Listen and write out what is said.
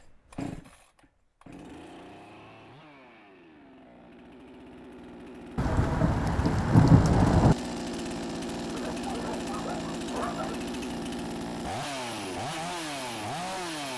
(no speech)